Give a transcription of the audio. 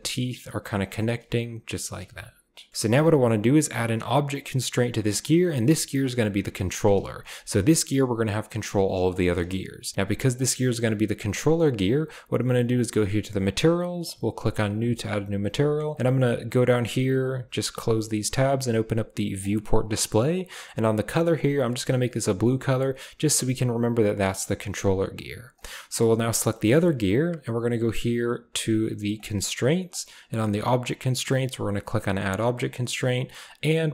teeth are kind of connecting just like that. So now what I want to do is add an object constraint to this gear, and this gear is going to be the controller. So this gear, we're going to have control all of the other gears. Now, because this gear is going to be the controller gear, what I'm going to do is go here to the materials. We'll click on new to add a new material, and I'm going to go down here, just close these tabs and open up the viewport display. And on the color here, I'm just going to make this a blue color just so we can remember that that's the controller gear. So we'll now select the other gear, and we're going to go here to the constraints, and on the object constraints, we're going to click on add object constraint, and